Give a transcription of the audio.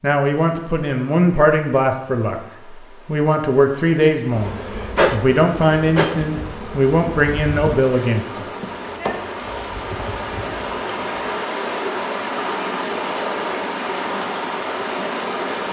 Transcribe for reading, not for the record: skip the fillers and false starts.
Now we want to put in one parting blast for luck. We want to work 3 days more. If we don't find anything, we won't bring in no bill against it.